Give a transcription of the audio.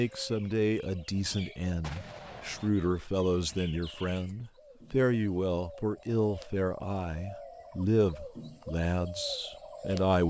Make someday a decent end, shrewder fellows than your friend. Fare you well, for ill fare I. Live, lads, and I